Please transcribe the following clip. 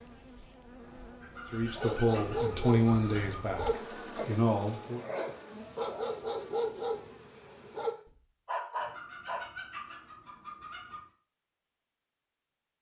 to reach the pole and 21 days back. In all,